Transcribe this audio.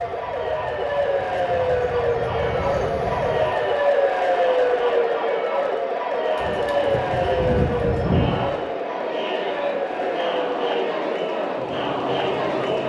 (no speech)